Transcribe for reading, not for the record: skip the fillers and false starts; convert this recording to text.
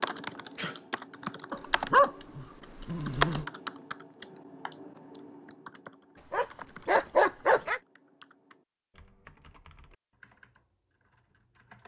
(no speech)